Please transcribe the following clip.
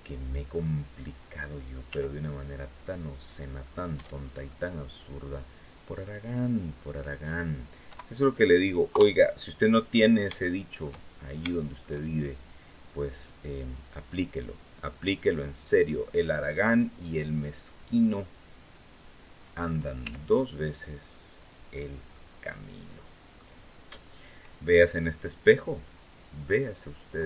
que me he complicado yo, pero de una manera tan obscena, tan tonta y tan absurda, por Aragán. Eso es lo que le digo. Oiga, si usted no tiene ese dicho ahí donde usted vive, pues aplíquelo en serio. El Aragán y el mezquino andan 2 veces el camino. Véase en este espejo, véase usted.